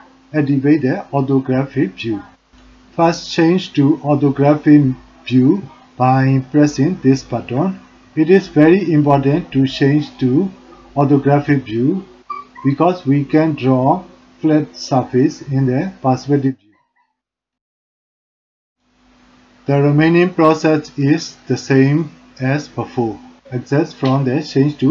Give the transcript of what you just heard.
Activate the orthographic view. First, change to orthographic view by pressing this button. It is very important to change to orthographic view because we can draw flat surface in the perspective view. The remaining process is the same as before, except from the change to